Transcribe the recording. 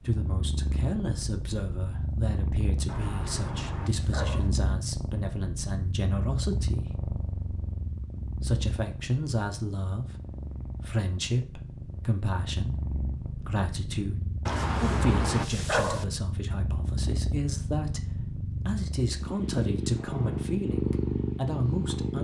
To the most careless observer, there appear to be such dispositions as benevolence and generosity, such affections as love, friendship, compassion, gratitude. Obvious objection to the selfish hypothesis is that, as it is contrary to common feeling and our most